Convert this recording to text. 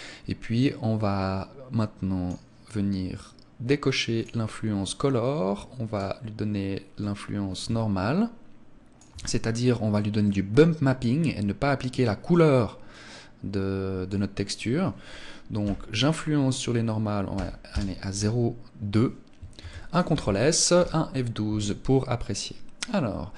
Et puis on va maintenant venir décocher l'influence color, on va lui donner l'influence normale, c'est-à-dire on va lui donner du bump mapping et ne pas appliquer la couleur de notre texture. Donc j'influence sur les normales, on va aller à 0,2, un CTRL S, un F12 pour apprécier. Alors,